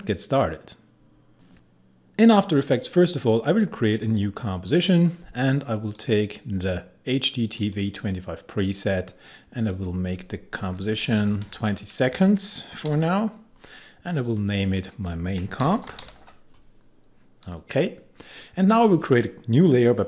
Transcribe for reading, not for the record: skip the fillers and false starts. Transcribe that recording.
get started. In After Effects, first of all, I will create a new composition and I will take the HDTV25 preset and I will make the composition 20 seconds for now. And I will name it my main comp. Okay. And now I will create a new layer by